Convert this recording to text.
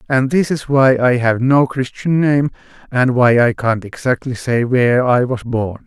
And this is why I have no Christian name and why I can't exactly say where I was born.